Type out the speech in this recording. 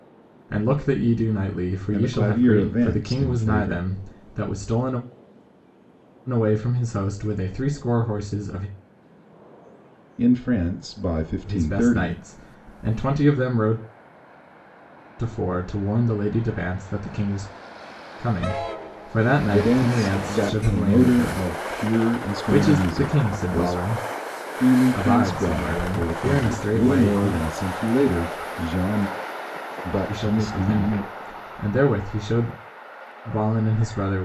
And look that ye do nightly, for ye shall have greed, for the king was nigh them, that was stolen away from his host with 70 horses of in France by 1530. His best knights, and 20 of them rode afore to warn the Lady de Vance that the king was coming. For that night King Rience should have lain Which is the king, said Balin. Abide, said Merlin. Here in a straight way. A century later, Jean Baptiste and therewith he showed Balin and his brother